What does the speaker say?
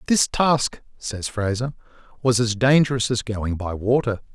"This task," says Fraser, "was as dangerous as going by water.